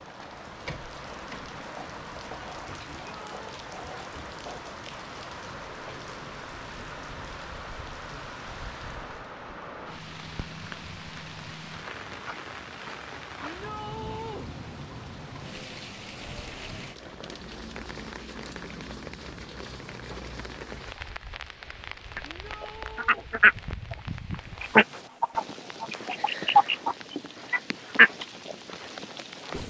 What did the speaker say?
(no speech)